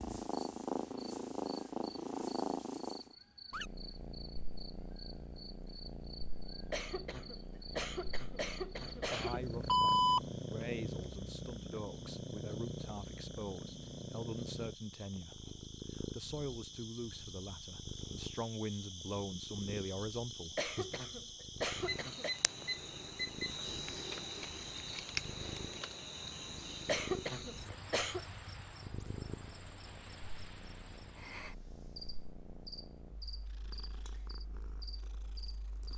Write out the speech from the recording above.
High rough bank, where hazels and stunted oaks, with their roots half exposed, held uncertain tenure. The soil was too loose for the latter, and strong winds had blown some nearly horizontal.